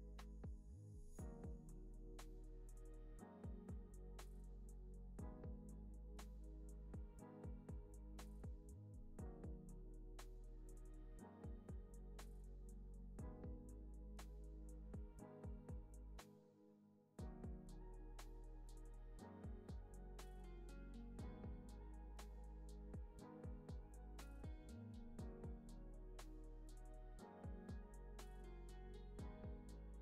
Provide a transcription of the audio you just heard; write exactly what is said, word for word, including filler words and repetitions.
(no speech)